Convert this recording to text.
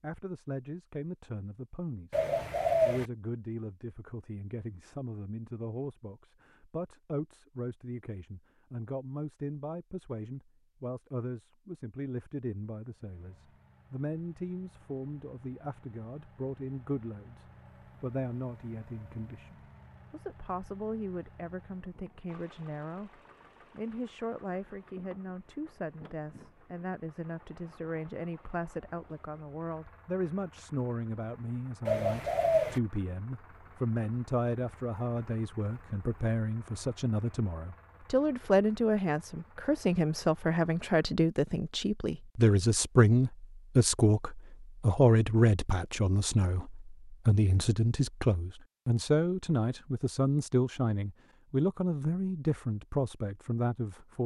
After the sledges came the turn of the ponies. There was a good deal of difficulty in getting some of them into the horse box, but Oates rose to the occasion and got most in by persuasion, whilst others were simply lifted in by the sailors. The men teams formed of the afterguard brought in good loads, but they are not yet in condition. Was it possible he would ever come to think Cambridge narrow? In his short life, Ricky had known 2 sudden deaths, and that is enough to disarrange any placid outlook on the world. There is much snoring about me as I write, 2 p.m, from men tired after a hard day's work and preparing for such another tomorrow. Dillard fled into a hansom, cursing himself for having tried to do the thing cheaply. There is a spring, a squawk, a horrid red patch on the snow, and the incident is closed. And so, tonight, with the sun still shining, we look on a very different prospect from that of